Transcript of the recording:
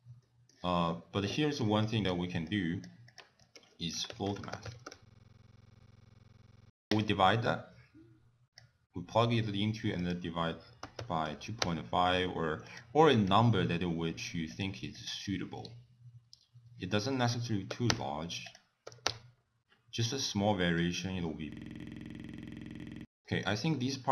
But here's one thing that we can do is float math. We divide that, we plug it into and then divide by 2.5 or a number that which you think is suitable. It doesn't necessarily too large. Just a small variation, it will be okay. I think these parts